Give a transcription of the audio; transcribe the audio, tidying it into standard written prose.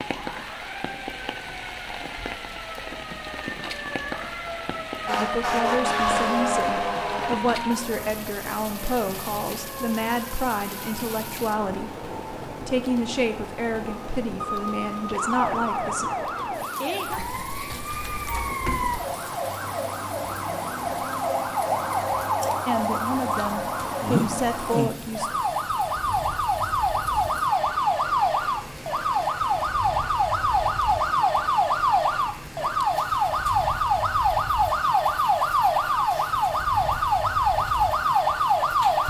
Arthur Feathers considers of what Mr. Edgar Allan Poe calls the mad pride of intellectuality, taking the shape of arrogant pity for the man who does not like this. And the one of them whom Seth Bullock used.